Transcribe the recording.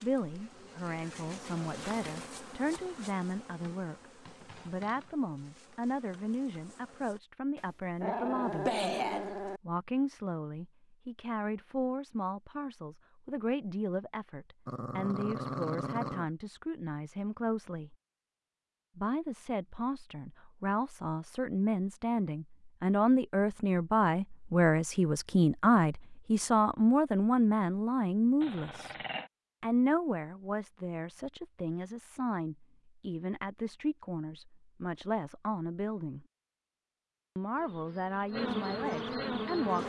Billy, her ankle somewhat better, turned to examine other work. But at the moment, another Venusian approached from the upper end of the lobby. Bad! Walking slowly, he carried 4 small parcels with a great deal of effort, and the explorers had time to scrutinize him closely. By the said postern, Ralph saw certain men standing, and on the earth nearby, whereas he was keen-eyed, he saw more than one man lying moveless. And nowhere was there such a thing as a sign, even at the street corners, much less on a building. Marvel that I use my legs and walk